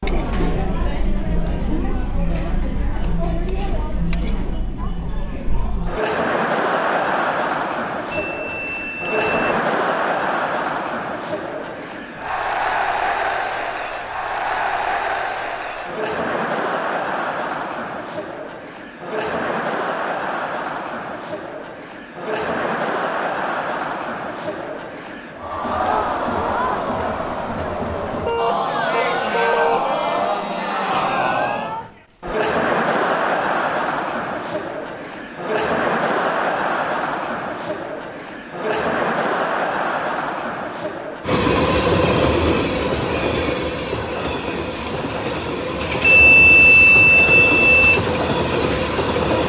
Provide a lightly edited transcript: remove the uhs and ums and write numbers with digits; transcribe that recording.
(no speech)